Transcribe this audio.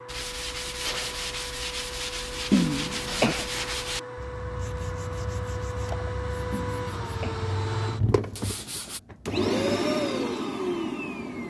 (no speech)